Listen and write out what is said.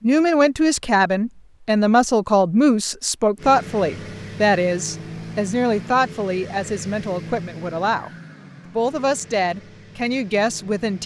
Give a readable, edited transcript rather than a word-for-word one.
Newman went to his cabin, and the mussel called Moose spoke thoughtfully. That is, as nearly thoughtfully as his mental equipment would allow. "Both of us dead. Can you guess within